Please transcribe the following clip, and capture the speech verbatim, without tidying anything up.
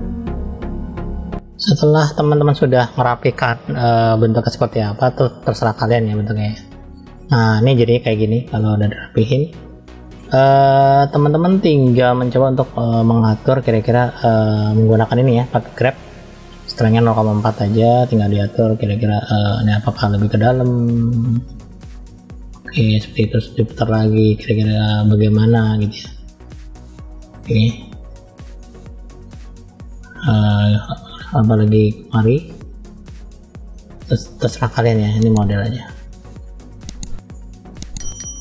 Setelah teman-teman sudah merapikan e, bentuknya seperti apa tuh terserah kalian ya bentuknya. Nah ini jadi kayak gini kalau udah dirapihin. Teman-teman e, tinggal mencoba untuk e, mengatur kira-kira e, menggunakan ini ya, pakai grab strength-nya nol koma empat aja, tinggal diatur kira-kira e, ini apakah lebih ke dalam. Oke seperti itu, diputar lagi kira-kira bagaimana gitu ya. Oke uh, apalagi mari terserah kalian ya, ini model aja.